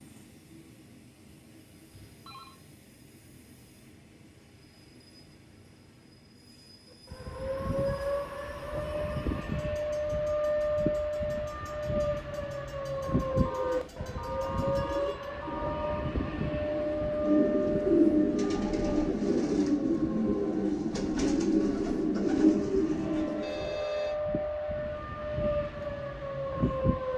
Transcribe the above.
(no speech)